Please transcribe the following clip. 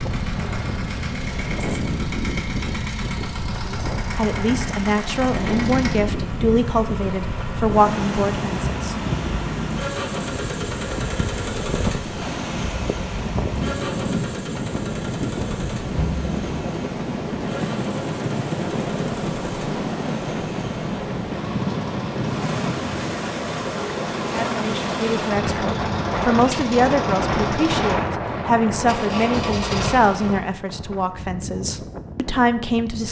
Had at least a natural and inborn gift duly cultivated for walking board fences. Her exploit, for most of the other girls could appreciate it, having suffered many things themselves in their efforts to walk fences. Time came to